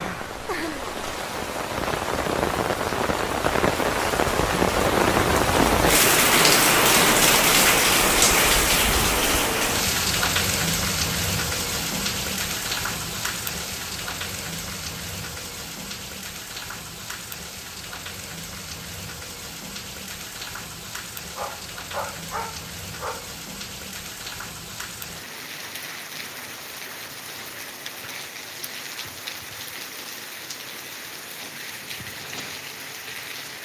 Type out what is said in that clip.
(no speech)